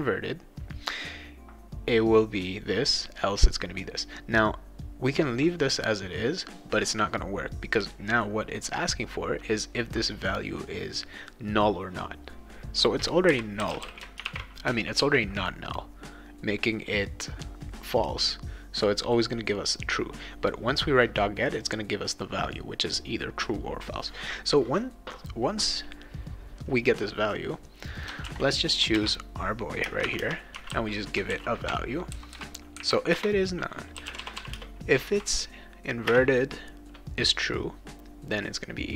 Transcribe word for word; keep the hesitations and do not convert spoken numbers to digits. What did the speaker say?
converted, it will be this, else it's going to be this. Now we can leave this as it is, but it's not going to work, because now what it's asking for is if this value is null or not. So it's already null. I mean, it's already not null, making it false. So it's always going to give us true. But once we write .get, it's going to give us the value, which is either true or false. So when, once we get this value, let's just choose our boy right here, and we just give it a value. So if it is none, if it's inverted is true, then it's going to be